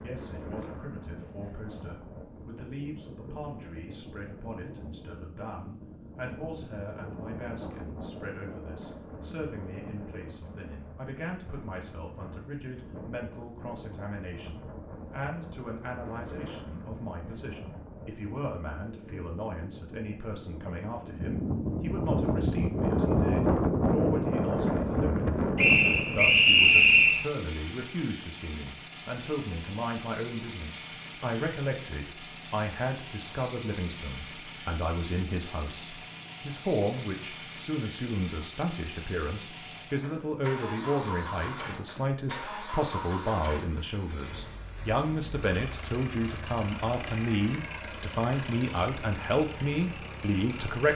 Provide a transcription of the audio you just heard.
Yes, it was a primitive four-poster, with the leaves of the palm tree spread upon it instead of down, and horsehair and my bearskin spread over this, serving me in place of linen. I began to put myself under rigid mental cross-examination, and to an analyzation of my position. If he were a man to feel annoyance at any person coming after him, he would not have received me as he did, nor would he ask me to live with him. Thus he would have surlily refused to see me, and told me to mind my own business. I recollected I had discovered Livingstone, and I was in his house. His form, which soon assumed a stoutish appearance, is a little over the ordinary height, with the slightest possible bow in the shoulders. Young Mr. Bennet told you to come after me, to find me out and help me. Leave to correct